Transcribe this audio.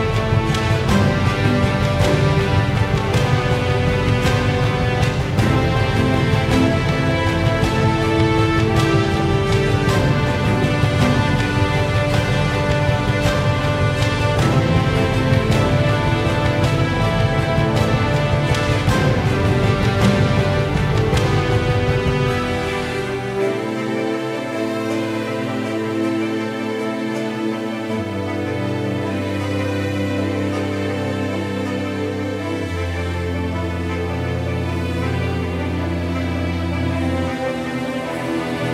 (no speech)